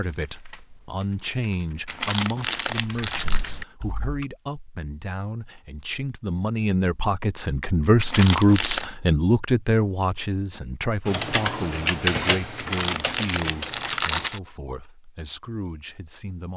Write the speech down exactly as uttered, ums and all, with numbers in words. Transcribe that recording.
of it, on 'Change, amongst the merchants, who hurried up and down, and chinked the money in their pockets, and conversed in groups, and looked at their watches, and trifled thougthoughtfully with their great gold seals, and so forth, as Scrooge had seen them